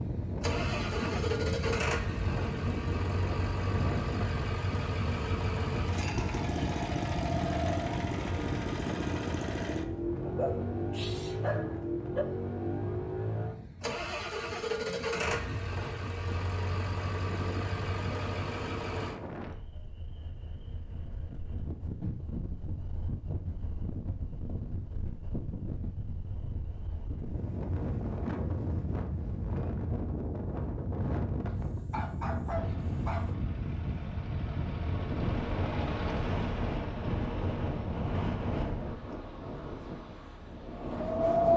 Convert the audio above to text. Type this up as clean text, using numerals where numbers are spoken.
(no speech)